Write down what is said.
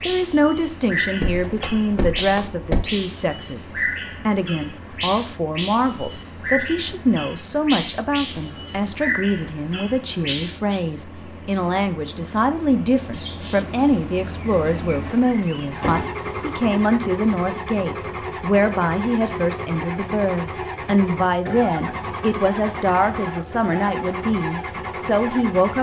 There is no distinction here between the dress of the two sexes, and again all four marveled that he should know so much about them. Esther greeted him with a cheery phrase, in a language decidedly different from any the explorers were familiar with. He came unto the north gate, whereby he had first entered the burg, and by then it was as dark as the summer night would be. So he woke up